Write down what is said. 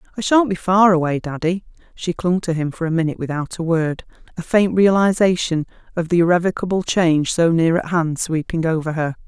"I shan't be far away, Daddy." She clung to him for a minute without a word, a faint realisation of the irrevocable change so near at hand sweeping over her.